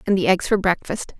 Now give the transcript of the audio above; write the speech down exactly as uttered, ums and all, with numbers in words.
and the eggs for breakfast.